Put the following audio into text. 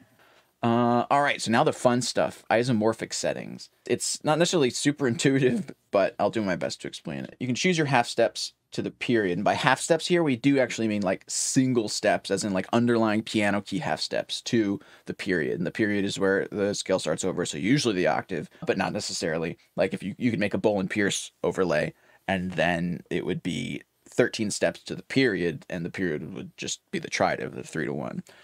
All right, so now the fun stuff, isomorphic settings. It's not necessarily super intuitive, but I'll do my best to explain it. You can choose your half steps to the period. And by half steps here, we do actually mean like single steps, as in like underlying piano key half steps to the period. And the period is where the scale starts over. So usually the octave, but not necessarily. Like if you could make a Boland Pierce overlay, and then it would be 13 steps to the period, and the period would just be the trident of the 3-to-1.